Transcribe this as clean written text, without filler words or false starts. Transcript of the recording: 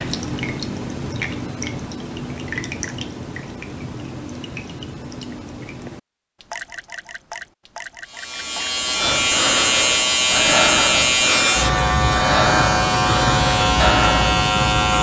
(no speech)